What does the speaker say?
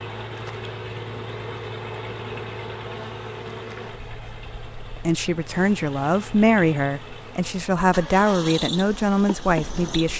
And she returns your love, marry her, and she shall have a dowry that no gentleman's wife need be ashamed